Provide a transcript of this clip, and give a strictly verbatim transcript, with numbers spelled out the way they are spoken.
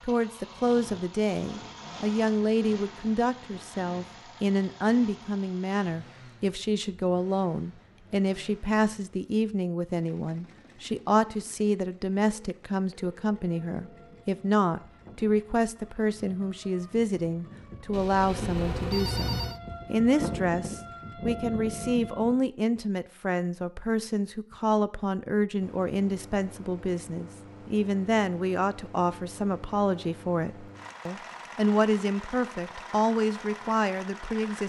Towards the close of the day, a young lady would conduct herself in an unbecoming manner if she should go alone, and if she passes the evening with anyone, she ought to see that a domestic comes to accompany her. If not, to request the person whom she is visiting to allow someone to do so. In this dress, we can receive only intimate friends or persons who call upon urgent or indispensable business. Even then, we ought to offer some apology for it. And what is imperfect always require the pre-existing